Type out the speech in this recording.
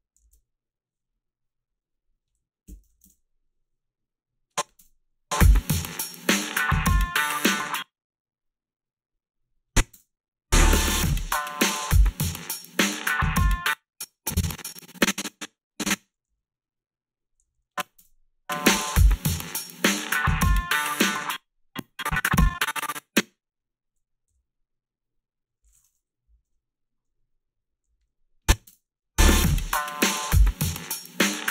(no speech)